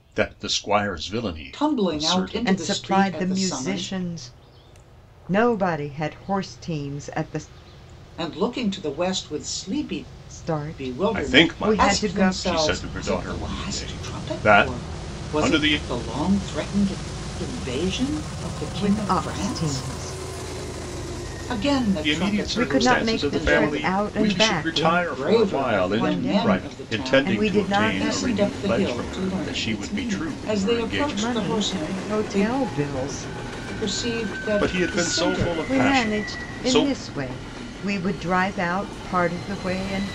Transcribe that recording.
that the squire's villainy tumbling out into and the supplied the musicians. Nobody had horse teams at the and looking to the west with sleepy start. Bewilderment. I think my had to go. She said to her daughter one day that was under the long threatened invasion of the King of France. Teams. Again, the immediate circumstances of the family, out and we should retire for a while intending to obtain a renewed pledge from her that she would be true to her engagement. The hotel bills. But he had been so full of passion. We managed in this way. We would drive out part of the way and